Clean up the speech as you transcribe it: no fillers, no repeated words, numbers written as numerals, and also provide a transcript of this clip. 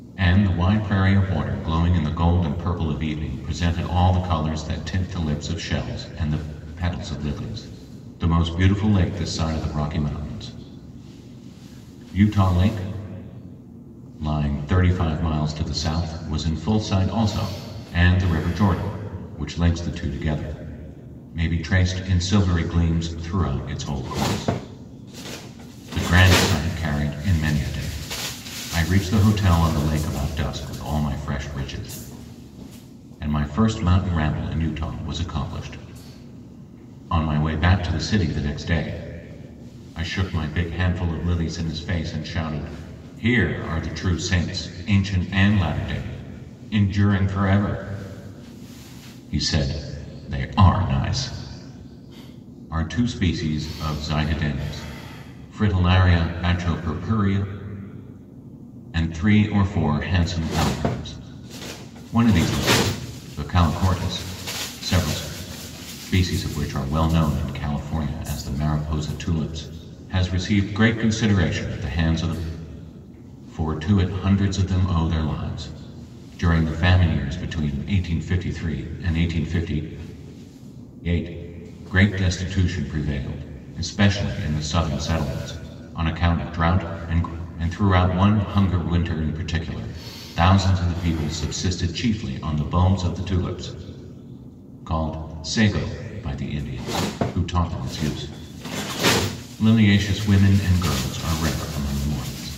And the wide prairie of water, glowing in the gold and purple of evening, presented all the colors that tint the lips of shells and the petals of lilies. The most beautiful lake this side of the Rocky Mountains. Utah Lake, lying 35 miles to the south, was in full sight also, and the River Jordan, which links the two together, may be traced in silvery gleams throughout its whole course. The grandest I have carried in many a day. I reached the hotel on the lake about dusk with all my fresh riches, and my first mountain ramble in Utah was accomplished. On my way back to the city the next day, I shook my big handful of lilies in his face and shouted, "Here are the true saints, ancient and latter-day, enduring forever." He said, "They are nice." Our two species of Zygodenes, Fritillaria atropurpurea, and 3 or 4 handsome alligators. One of these was the Calochortus, several species of which are well known in California as the Mariposa tulips, has received great consideration at the hands of the for to it hundreds of them owe their lives. During the famine years between 1853 and 1858, great destitution prevailed, especially in the southern settlements, on account of drought and throughout one hunger winter in particular, thousands of the people subsisted chiefly on the bulbs of the tulips, called sago by the Indians, who taught them its use. Liliaceous women and girls are rare among the Mormons.